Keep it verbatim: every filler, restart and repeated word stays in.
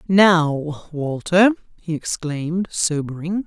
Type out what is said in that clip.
"Now, Walter," he exclaimed, sobering,